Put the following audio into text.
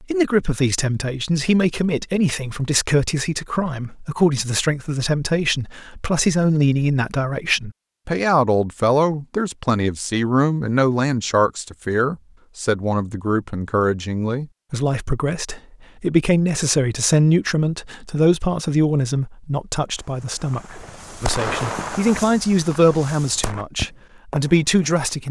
In the grip of these temptations, he may commit anything from discourtesy to crime, according to the strength of the temptation, plus his own leaning in that direction. "Pay out, old fellow. There's plenty of sea room and no land sharks to fear," said one of the group encouragingly. As life progressed, it became necessary to send nutriment to those parts of the organism not touched by the stomach. He's inclined to use the verbal hammers too much, and to be too drastic in